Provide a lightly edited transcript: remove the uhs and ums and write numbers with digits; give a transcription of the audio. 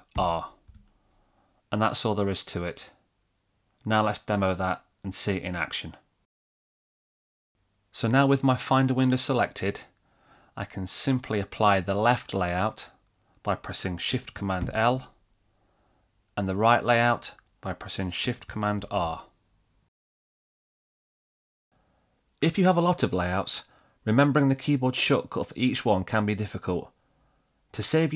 are. And that's all there is to it. Now let's demo that and see it in action. So now with my Finder window selected, I can simply apply the left layout by pressing Shift-Command-L and the right layout by pressing Shift-Command-R. If you have a lot of layouts, remembering the keyboard shortcut for each one can be difficult. To save